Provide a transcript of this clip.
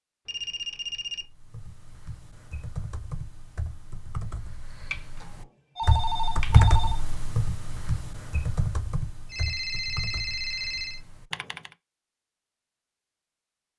(no speech)